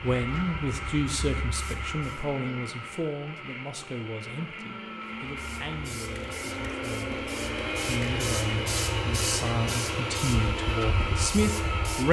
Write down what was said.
When, with due circumspection, Napoleon was informed that Moscow was empty, he looked angrily at his informant. He silently continued to walk. Smith